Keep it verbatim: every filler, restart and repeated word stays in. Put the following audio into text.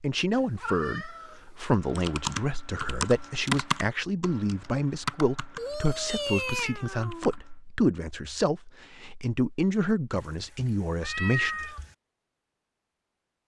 and she now inferred, from the language addressed to her, that she was actually believed by Miss Gwilt to have set those proceedings on foot to advance herself and to injure her governess in your estimation.